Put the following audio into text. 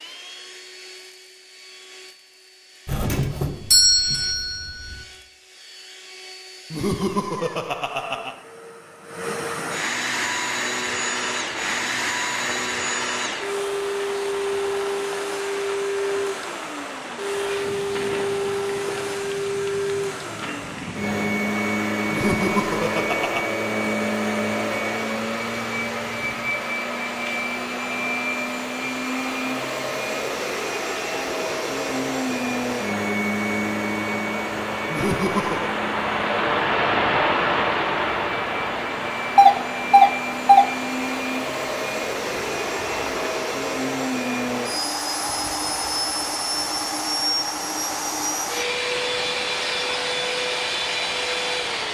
(no speech)